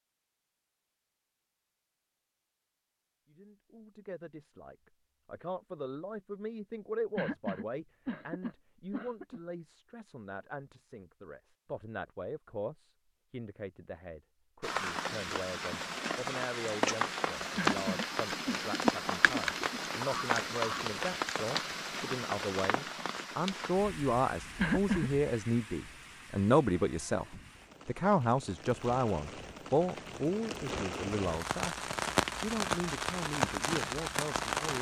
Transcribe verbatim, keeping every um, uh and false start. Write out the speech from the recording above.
You didn't altogether dislike. I can't for the life of me think what it was, by the way, and you want to lay stress on that and to sink the rest. Not in that way, of course. He indicated the head, quickly turned away again, of an airy old youngster with a large, punchy, black-cap and tie, and not in admiration of that sort, but in other ways. I'm sure you are as cozy here as need be, and nobody but yourself. The cow house is just what I want, for all it is a little old fashioned. You don't mean to tell me that you have walked out before